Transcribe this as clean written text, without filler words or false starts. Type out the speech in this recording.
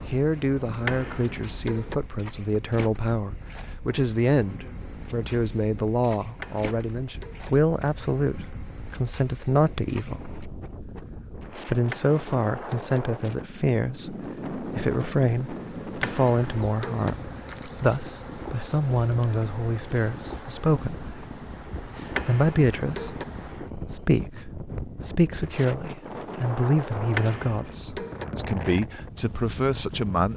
Here do the higher creatures see the footprints of the eternal power, which is the end, whereto is made the law already mentioned. Will absolute consenteth not to evil, but in so far consenteth as it fears, if it refrain, to fall into more harm. Thus, by some one among those holy spirits was spoken, and by Beatrice, speak securely, and believe them even as gods. As can be, to prefer such a man